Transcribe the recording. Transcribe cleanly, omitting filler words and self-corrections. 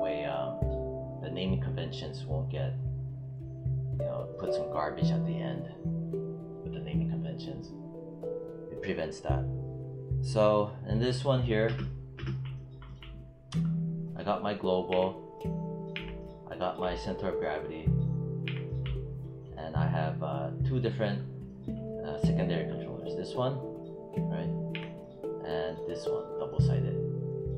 way the naming conventions won't get, put some garbage at the end with the naming conventions. It prevents that. So in this one here, I got my global, I got my center of gravity, and I have 2 different secondary controllers. This one, right, and this one, double-sided.